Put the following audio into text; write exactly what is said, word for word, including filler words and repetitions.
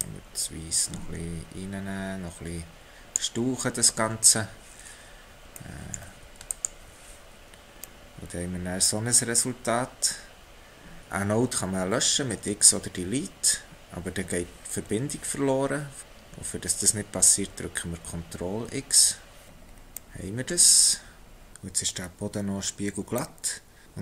Jetzt Weiss noch ein bisschen reinnehmen, noch ein bisschen stauchen das Ganze. Und dann haben wir dann so ein Resultat. Eine Node kann man löschen mit X oder Delete, aber dann geht die Verbindung verloren. Und für das das nicht passiert, drücken wir Control X. Haben wir das. Und jetzt ist der Boden noch spiegelglatt.